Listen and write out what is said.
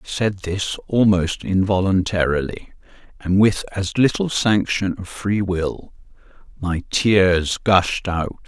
said this almost involuntarily, and with as little sanction of free will. My tears gushed out.